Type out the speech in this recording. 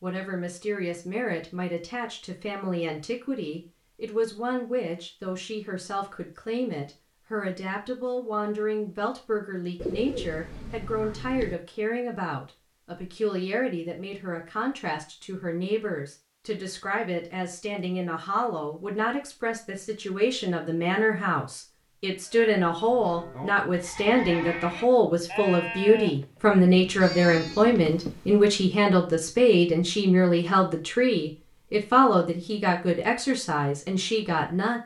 Whatever mysterious merit might attach to family antiquity, it was one which, though she herself could claim it, her adaptable, wandering, Weltbürgerliche nature had grown tired of caring about, a peculiarity that made her a contrast to her neighbours. To describe it as standing in a hollow would not express the situation of the manor house. It stood in a hole, notwithstanding that the hole was full of beauty, from the nature of their employment, in which he handled the spade and she merely held the tree. It followed that he got good exercise and she got none.